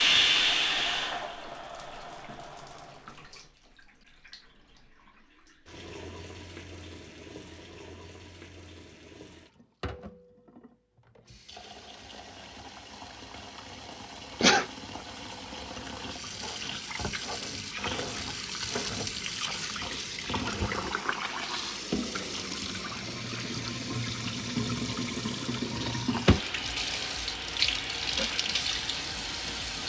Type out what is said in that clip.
(no speech)